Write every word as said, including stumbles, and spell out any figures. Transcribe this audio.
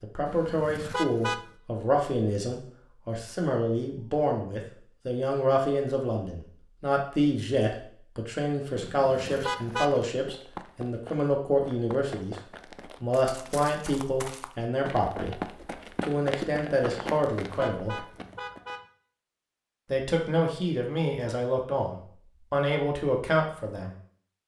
The preparatory school of ruffianism are similarly born with the Young Ruffians of London. Not these yet, but training for scholarships and fellowships in the criminal court universities, molest blind people and their property, to an extent that is hardly credible. They took no heed of me as I looked on, unable to account for them.